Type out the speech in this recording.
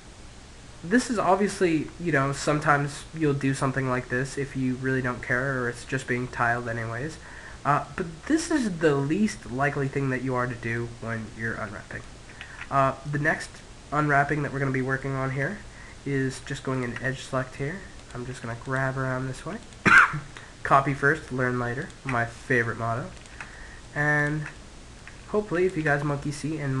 This is obviously, sometimes you'll do something like this if you really don't care or it's just being tiled anyways. But this is the least likely thing that you are to do when you're unwrapping. The next unwrapping that we're going to be working on here is just going in edge select here. I'm just going to grab around this way. Copy first, learn later, my favorite motto. And hopefully if you guys monkey see and